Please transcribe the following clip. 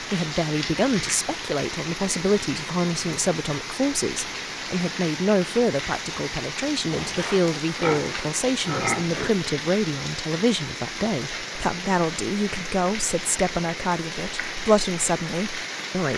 He had barely begun to speculate on the possibilities of harnessing subatomic forces, and had made no further practical penetration into the field of ethereal pulsations than the primitive radio and television of that day. "Come, that'll do, you can go," said Stepan Arkadyevitch, blushing suddenly. "I